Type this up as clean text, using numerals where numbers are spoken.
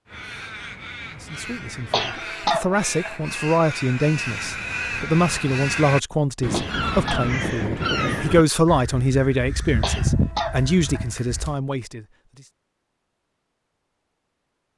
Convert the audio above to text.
and sweetness in food. The thoracic wants variety and daintiness, but the muscular wants large quantities of plain food. He goes for light on his everyday experiences, and usually considers time wasted